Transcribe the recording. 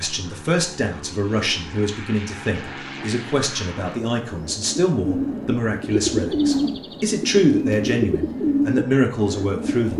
The first doubt of a Russian who is beginning to think is a question about the icons and still more, the miraculous relics. Is it true that they are genuine and that miracles are worked through them?